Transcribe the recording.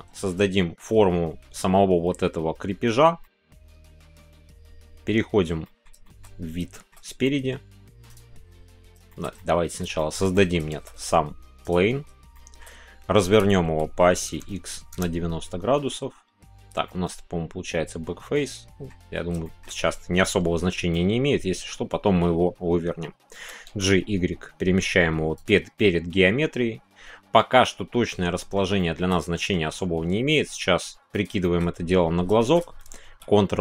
создадим форму самого вот этого крепежа. Переходим в вид спереди. Давайте сначала создадим, сам plane. Развернем его по оси X на 90 градусов. Так, у нас, по-моему, получается backface. Я думаю, сейчас не особого значения не имеет. Если что, потом мы его вывернем. G, Y перемещаем его перед геометрией. Пока что точное расположение для нас значения особого не имеет. Сейчас прикидываем это дело на глазок. Ctrl